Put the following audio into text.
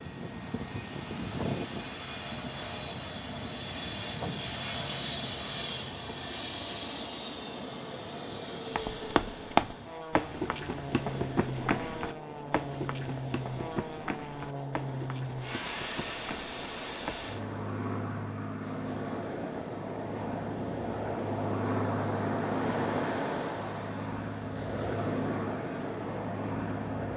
(no speech)